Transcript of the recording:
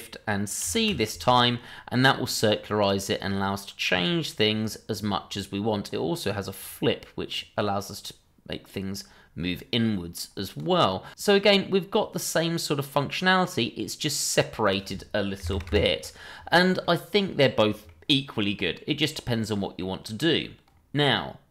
and C this time, and that will circularize it and allow us to change things as much as we want. It also has a flip which allows us to make things move inwards as well. So again, we've got the same sort of functionality, it's just separated a little bit, and I think they're both equally good. It just depends on what you want to do. Now,